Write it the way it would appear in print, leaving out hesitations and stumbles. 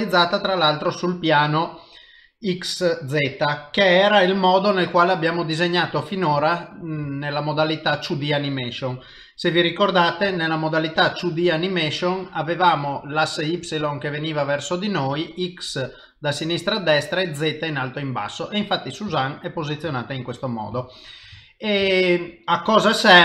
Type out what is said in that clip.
tra l'altro sul piano XZ, che era il modo nel quale abbiamo disegnato finora nella modalità 2D animation. Se vi ricordate, nella modalità 2D animation avevamo l'asse Y che veniva verso di noi, X da sinistra a destra e Z in alto e in basso, e infatti Suzanne è posizionata in questo modo. E a cosa serve?